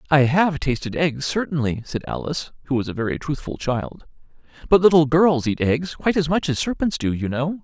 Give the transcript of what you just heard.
"I have tasted eggs, certainly," said Alice, who was a very truthful child. "But little girls eat eggs quite as much as serpents do, you know."